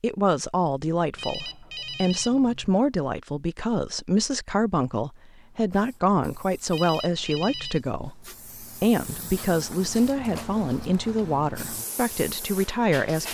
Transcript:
It was all delightful, and so much more delightful because Mrs. Carbuncle had not gone quite so well as she liked to go, and because Lucinda had fallen into the water, expected to retire as